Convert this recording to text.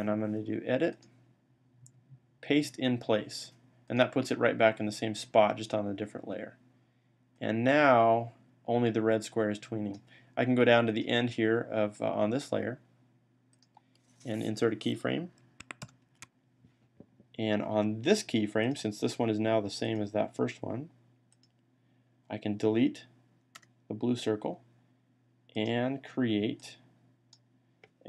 And I'm going to do edit, paste in place, and that puts it right back in the same spot, just on a different layer. And now only the red square is tweening. I can go down to the end here of on this layer and insert a keyframe. And on this keyframe, since this one is now the same as that first one, I can delete the blue circle and create